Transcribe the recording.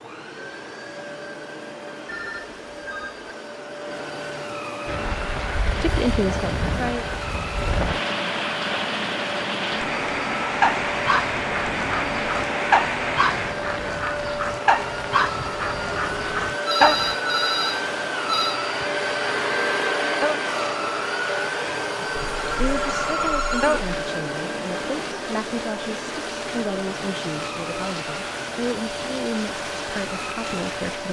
Shift into this one. Right. Macintoshes, sticks, umbrellas, and shoes were the valuable, though entirely mixed part of copyright work.